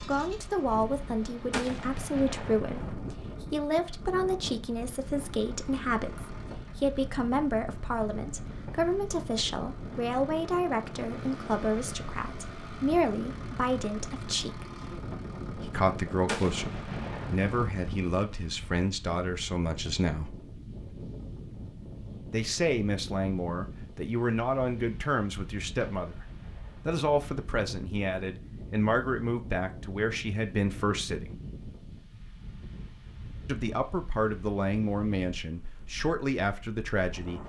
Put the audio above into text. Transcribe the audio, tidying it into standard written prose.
Gone to the wall with Lundy would mean absolute ruin. He lived but on the cheekiness of his gait and habits. He had become Member of Parliament, government official, railway director, and club aristocrat, merely by dint of cheek. He caught the girl closer. Never had he loved his friend's daughter so much as now. They say, Miss Langmore, that you were not on good terms with your stepmother. That is all for the present, he added, and Margaret moved back to where she had been first sitting. Of the upper part of the Langmore mansion, shortly after the tragedy,